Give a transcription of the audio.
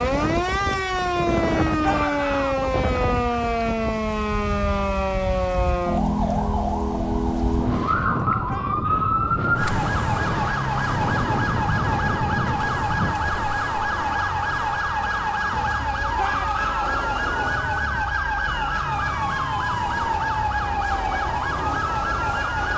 (no speech)